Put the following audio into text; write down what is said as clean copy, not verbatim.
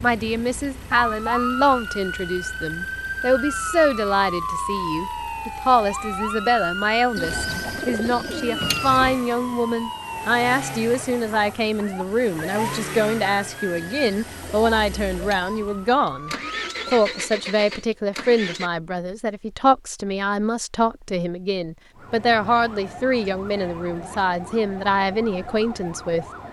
My dear Mrs. Allen, I long to introduce them. They will be so delighted to see you. The tallest is Isabella, my eldest. Is not she a fine young woman? I asked you as soon as I came into the room, and I was just going to ask you again, but when I turned round, you were gone. Thorpe is such a very particular friend of my brother's that if he talks to me, I must talk to him again. But there are hardly 3 young men in the room besides him that I have any acquaintance with.